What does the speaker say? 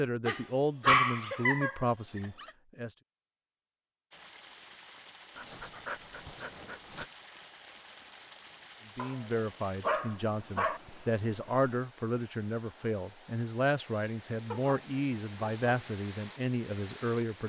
consider that the old gentleman's gloomy prophecy as to being verified in Johnson, that his ardor for literature never failed, and his last writings had more ease and vivacity than any of his earlier productions.